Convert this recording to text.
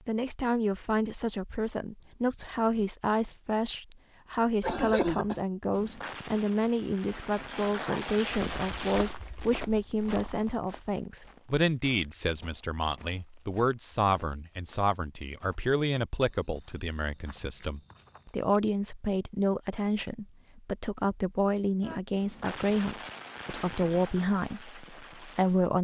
The next time you find such a person, note how his eyes flash, how his color comes and goes, and the many indescribable gradations of voice which make him the center of things. But indeed, says Mr. Motley, the words sovereign and sovereignty are purely inapplicable to the American system. The audience paid no attention, but took up the boy leaning against a greyhound of the wall behind, and were on